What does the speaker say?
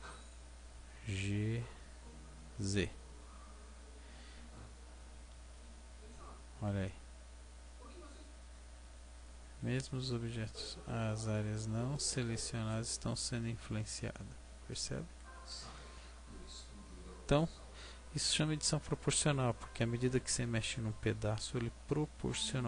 G, Z. Olha aí. Mesmo os objetos, as áreas não selecionadas estão sendo influenciadas. Percebe? Então, isso chama de edição proporcional, porque à medida que você mexe num pedaço, ele proporcionalmente